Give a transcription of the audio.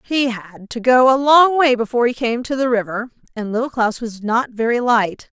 He had to go a long way before he came to the river, and Little Klaus was not very light.